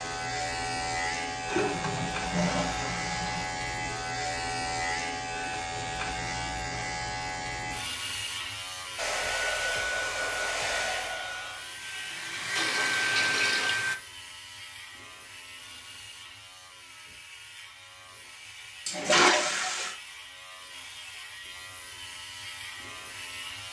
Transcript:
(no speech)